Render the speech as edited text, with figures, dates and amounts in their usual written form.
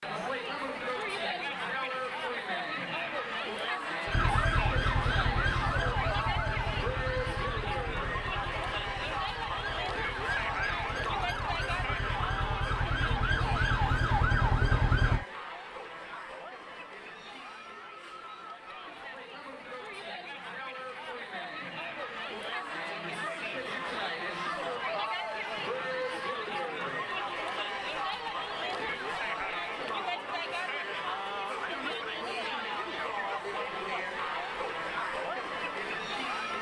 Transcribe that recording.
(no speech)